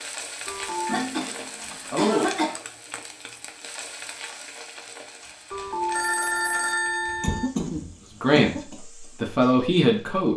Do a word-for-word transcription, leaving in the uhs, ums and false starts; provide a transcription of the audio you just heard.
Oh. Grant, the fellow he had coached.